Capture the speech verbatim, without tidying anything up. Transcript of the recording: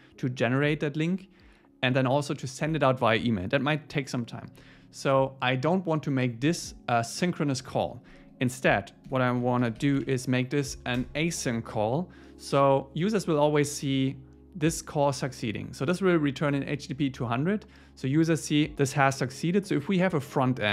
to generate that link and then also to send it out via email. That might take some time. So I don't want to make this a synchronous call. Instead, what I want to do is make this an async call. So users will always see this call succeeding. So this will return in H T T P two hundred. So users see this has succeeded. So if we have a front end,